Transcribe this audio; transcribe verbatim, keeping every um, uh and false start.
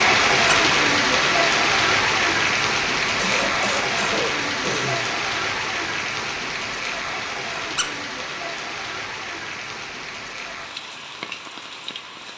(no speech)